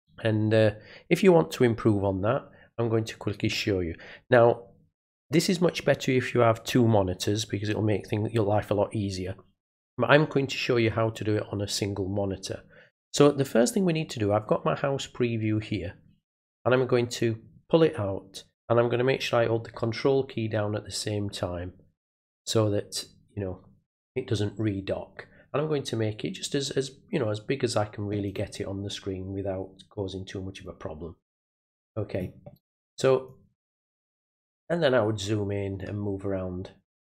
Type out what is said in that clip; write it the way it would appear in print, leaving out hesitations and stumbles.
And if you want to improve on that, I'm going to quickly show you. Now, this is much better if you have 2 monitors, because it'll make your life a lot easier. But I'm going to show you how to do it on a single monitor. So the first thing we need to do, I've got my house preview here, and I'm going to pull it out, and I'm going to make sure I hold the control key down at the same time so that, you know, it doesn't redock. And I'm going to make it just as you know, as big as I can really get it on the screen without causing too much of a problem. Okay, so, and then I would zoom in and move around